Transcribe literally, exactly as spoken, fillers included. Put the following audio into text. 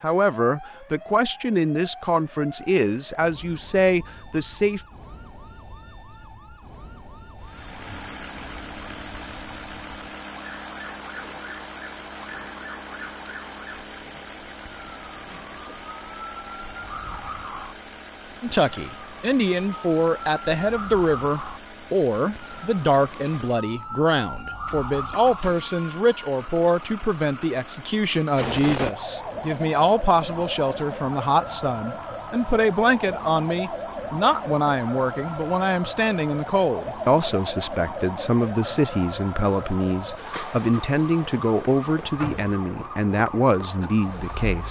However, the question in this conference is, as you say, the safe Kentucky, Indian for at the head of the river, or the dark and bloody ground, forbids all persons, rich or poor, to prevent the execution of Jesus. Give me all possible shelter from the hot sun, and put a blanket on me, not when I am working, but when I am standing in the cold. Also suspected some of the cities in Peloponnese of intending to go over to the enemy, and that was indeed the case.